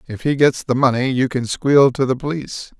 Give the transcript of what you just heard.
If he gets the money, you can squeal to the police.